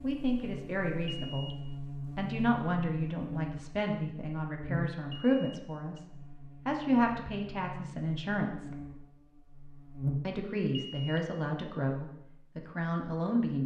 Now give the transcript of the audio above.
We think it is very reasonable, and do not wonder you don't like to spend anything on repairs or improvements for us, as you have to pay taxes and insurance. By degrees, the hair is allowed to grow, the crown alone being